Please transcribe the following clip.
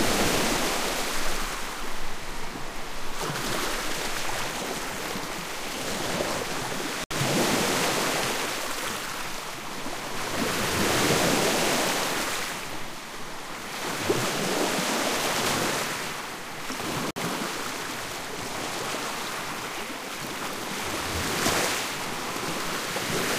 (no speech)